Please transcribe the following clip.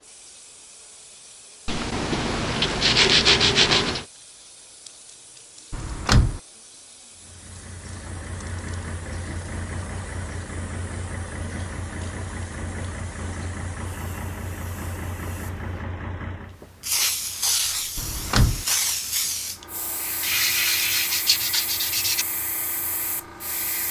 (no speech)